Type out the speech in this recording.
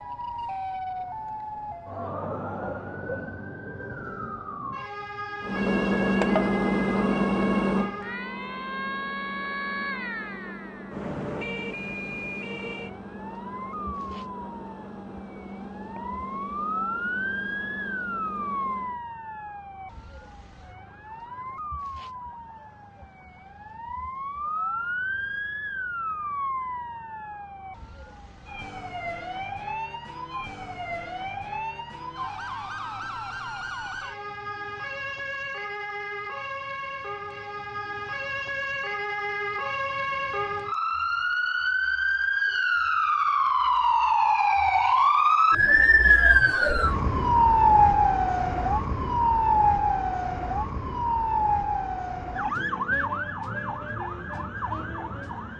(no speech)